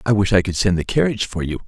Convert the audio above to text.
I wish I could send the carriage for you.